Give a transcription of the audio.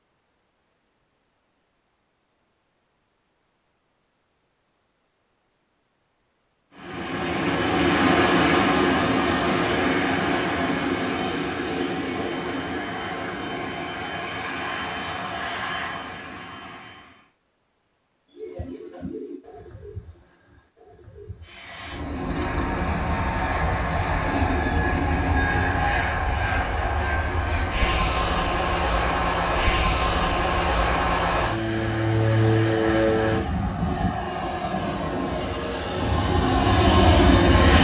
(no speech)